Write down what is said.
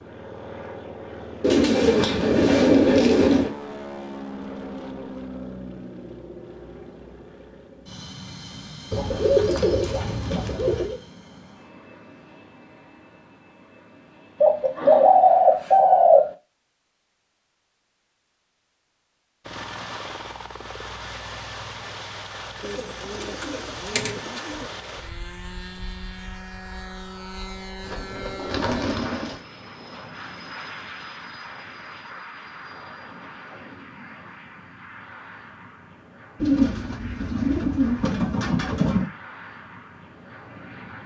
(no speech)